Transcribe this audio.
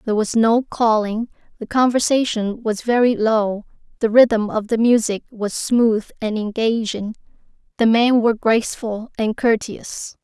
There was no calling. The conversation was very low. The rhythm of the music was smooth and engaging. The men were graceful and courteous.